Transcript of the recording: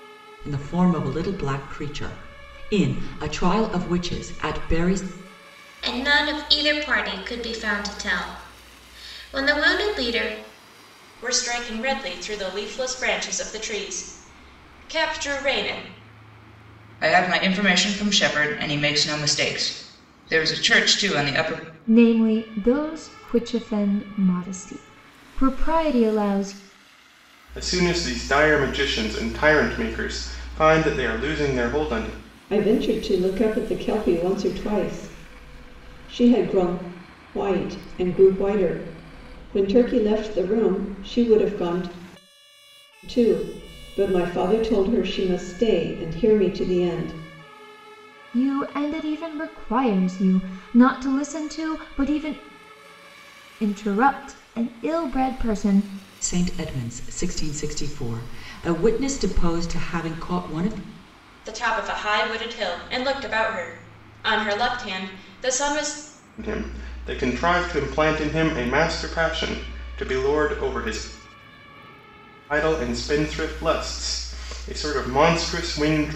in the form of a little black creature, in a trial of witches at Barry's, and none of either party could be found to tell. When the wounded leader were striking redly through the leafless branches of the trees, Cap drew rein in. I have my information from Shepard, and he makes no mistakes. There is a church, too, on the upper... namely, those which offend modesty. Propriety allows... As soon as these dire magicians and tyrant-makers find that they are losing their hold on him. I ventured to look up at the Kelpie once or twice. She had grown white and grew whiter. When Turkey left the room, she would have gone too, but my father told her she must stay and hear me to the end. And it even requires you not to listen to, but even interrupt an ill-bred person. St. Edmunds, 1664. A witness deposed to having caught one of the top of a high-wooded hill and looked about her. On her left hand, the sun was him. They contrived to implant in him a master passion, to be lord over his idle and spendthrift lusts, a sort of monstrous winged